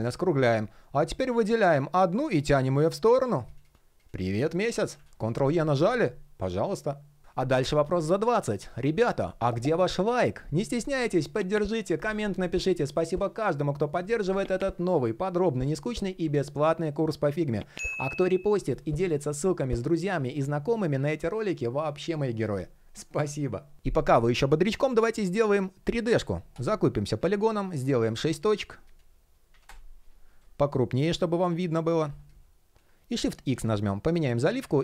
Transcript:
Скругляем. А теперь выделяем одну и тянем ее в сторону. Привет, месяц. Ctrl-E нажали? Пожалуйста. А дальше вопрос за 20. Ребята, а где ваш лайк? Не стесняйтесь, поддержите, коммент напишите. Спасибо каждому, кто поддерживает этот новый, подробный, нескучный и бесплатный курс по фигме. А кто репостит и делится ссылками с друзьями и знакомыми на эти ролики, вообще мои герои. Спасибо. И пока вы еще бодрячком, давайте сделаем 3D-шку. Закупимся полигоном, сделаем 6 точек. Покрупнее, чтобы вам видно было. И Shift-X нажмем, поменяем заливку